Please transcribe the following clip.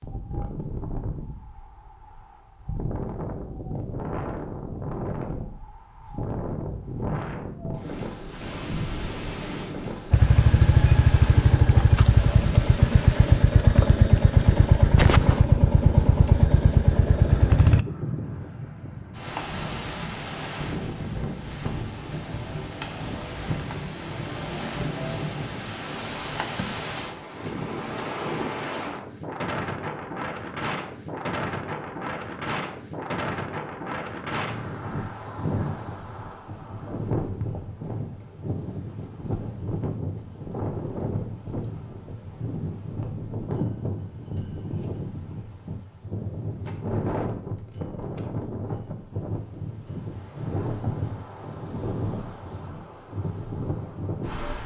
(no speech)